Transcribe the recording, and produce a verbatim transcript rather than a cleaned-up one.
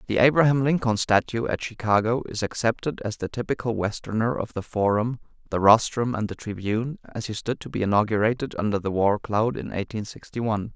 The Abraham Lincoln statue at Chicago is accepted as the typical Westerner of the Forum, the Rostrum, and the Tribune, as he stood to be inaugurated under the war cloud in eighteen sixty-one.